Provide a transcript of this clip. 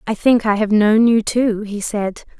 "I think I have known you too," he said.